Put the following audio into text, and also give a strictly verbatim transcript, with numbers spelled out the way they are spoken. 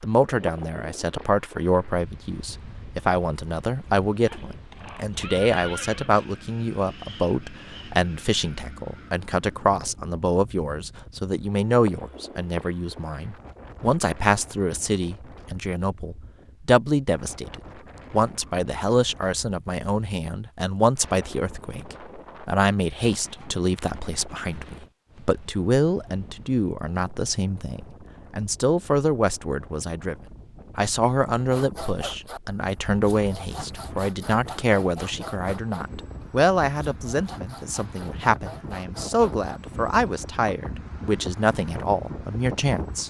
The motor down there I set apart for your private use. If I want another, I will get one. And today I will set about looking you up a boat and fishing tackle, and cut a cross on the bow of yours, so that you may know yours, and never use mine. Once I passed through a city, Adrianople, doubly devastated, once by the hellish arson of my own hand, and once by the earthquake, and I made haste to leave that place behind me. But to will and to do are not the same thing, and still further westward was I driven. I saw her underlip push, and I turned away in haste, for I did not care whether she cried or not. Well, I had a presentiment that something would happen, and I am so glad, for I was tired, which is nothing at all, a mere chance.